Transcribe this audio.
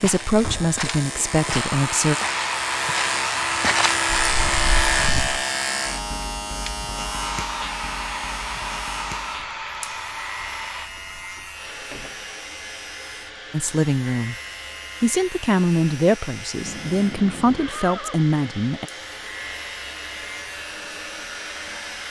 His approach must have been expected and absurd. Living room. He sent the cameramen to their places, then confronted Phelps and Madden